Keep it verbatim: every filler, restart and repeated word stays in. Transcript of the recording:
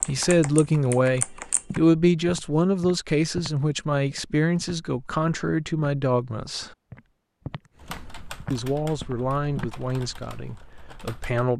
he said, looking away. "It would be just one of those cases in which my experiences go contrary to my dogmas." His walls were lined with wainscoting of paneled